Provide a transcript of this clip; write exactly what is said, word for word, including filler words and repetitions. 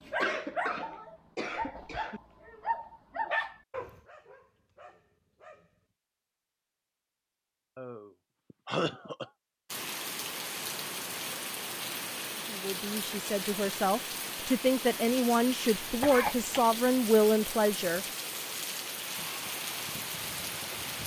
Oh. Would be, she said to herself, to think that anyone should thwart his sovereign will and pleasure.